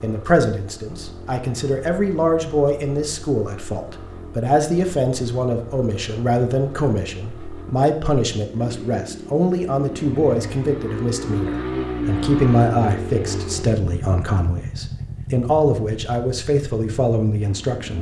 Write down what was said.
In the present instance, I consider every large boy in this school at fault, but as the offense is one of omission rather than commission, my punishment must rest only on the 2 boys convicted of misdemeanor, and keeping my eye fixed steadily on Conway's, in all of which I was faithfully following the instructions